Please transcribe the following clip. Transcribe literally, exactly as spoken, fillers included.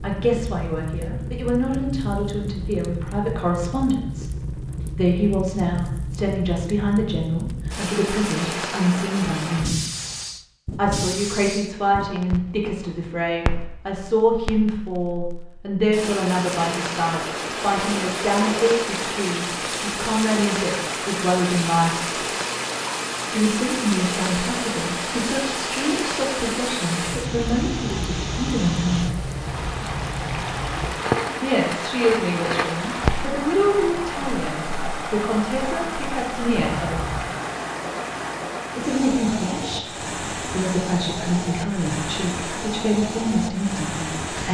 I guess why you are here, that you are not entitled to interfere with private correspondence. There he was now, standing just behind the General, under the present unseen by him. I saw you crazies fighting in thickest of the fray. I saw him fall, and there fell another by his side, fighting as gallantly as his true, his comrade in death as well as in life. He was certainly uncomfortable, with such strange self-possession that for a moment he was dependent on her. Yes, she is an Englishwoman, but the widow is an Italian, the Contessa di Castagneto. It's a living flesh. There was a flash of crimson colour in her cheek, which gave a form of